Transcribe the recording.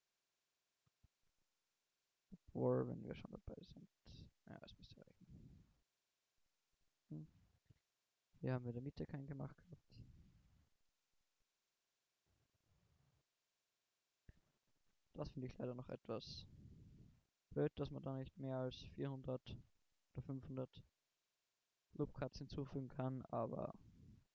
4 wenn wir schon dabei sind. Ja, das müsste reichen. Hier haben wir in der Mitte keinen gemacht gehabt. Das finde ich leider noch etwas blöd, dass man da nicht mehr als 400 oder 500 Loopcuts hinzufügen kann, aber